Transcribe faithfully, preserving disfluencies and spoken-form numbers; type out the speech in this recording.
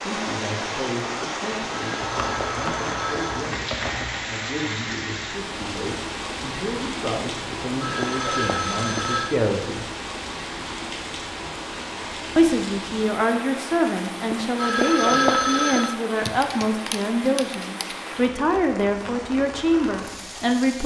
Voices with you are your servants, and shall obey all your commands with our utmost care and diligence. Retire therefore to your chamber, and report